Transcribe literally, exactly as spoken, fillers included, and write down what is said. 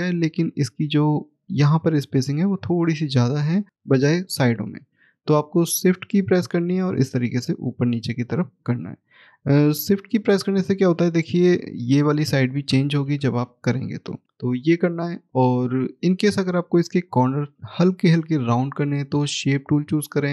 है, लेकिन इसकी जो यहाँ पर स्पेसिंग है वो थोड़ी सी ज़्यादा है बजाय साइडों में। तो आपको शिफ्ट की प्रेस करनी है और इस तरीके से ऊपर नीचे की तरफ करना है। शिफ्ट की प्रेस करने से क्या होता है, देखिए ये वाली साइड भी चेंज होगी जब आप करेंगे तो तो ये करना है। और इन केस अगर आपको इसके कॉर्नर हल्के हल्के राउंड करने हैं तो शेप टूल चूज़ करें